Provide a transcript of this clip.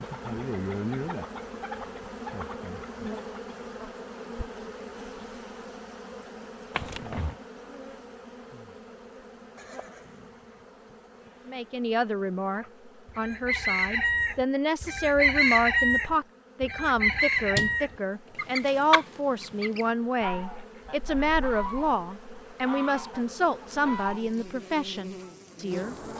아, 이거 연이래. Make any other remark on her side than the necessary remark in the pocket. They come thicker and thicker, and they all force me one way. It's a matter of law, and we must consult somebody in the profession, dear.